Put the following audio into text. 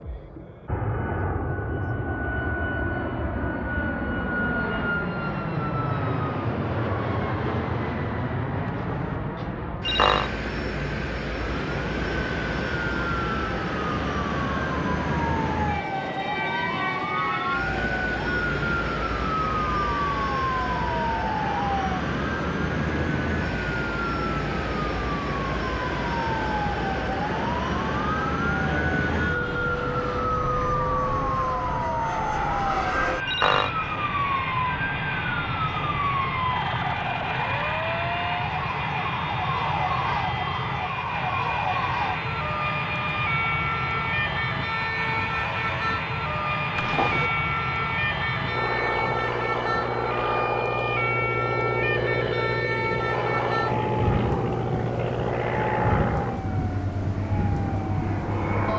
(no speech)